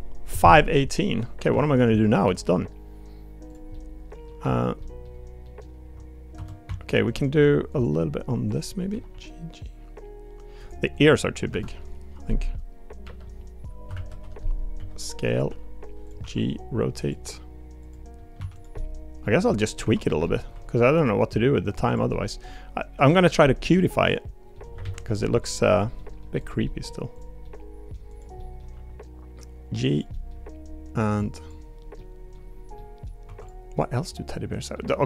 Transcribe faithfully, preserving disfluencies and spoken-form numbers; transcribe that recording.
five eighteen. Okay, what am I going to do now? It's done. Uh, okay, we can do a little bit on this maybe. G G. The ears are too big, I think. Scale. G. Rotate. I guess I'll just tweak it a little bit, because I don't know what to do with the time otherwise. I, I'm going to try to cutify it, because it looks uh, a bit creepy still. G. And what else do teddy bears have?